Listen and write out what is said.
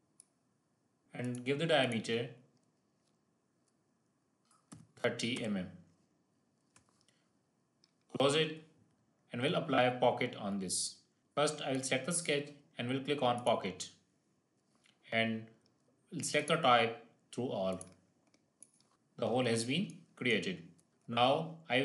and give the diameter 30 mm. Close it and we'll apply a pocket on this. First I will select the sketch and we'll click on pocket and we'll select the type through all. The hole has been created. Now I